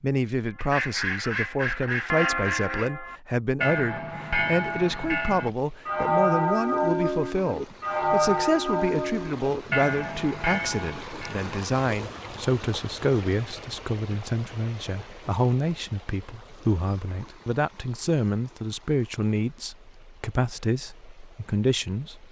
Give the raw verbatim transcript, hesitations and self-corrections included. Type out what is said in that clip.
Many vivid prophecies of the forthcoming flights by Zeppelin have been uttered, and it is quite probable that more than one will be fulfilled. But success would be attributable rather to accident than design. Sotus ascobius discovered in Central Asia a whole nation of people who hibernate, adapting sermons to the spiritual needs, capacities, and conditions